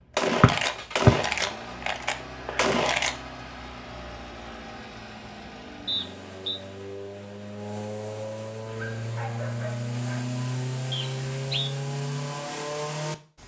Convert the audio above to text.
(no speech)